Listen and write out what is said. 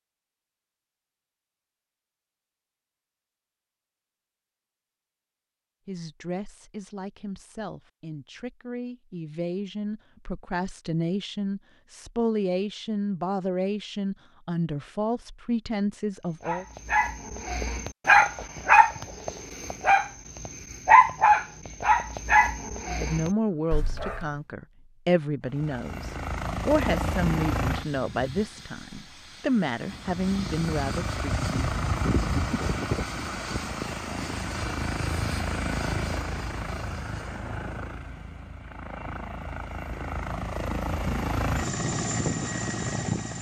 His dress is like himself in trickery, evasion, procrastination, spoliation, botheration, under false pretenses of all. No more worlds to conquer, everybody knows, or has some reason to know by this time, the matter having been rather frequent.